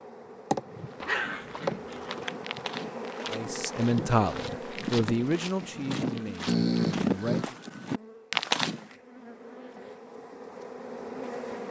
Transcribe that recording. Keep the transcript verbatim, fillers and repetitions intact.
Rice Emmentaler were the original cheese we made, and rice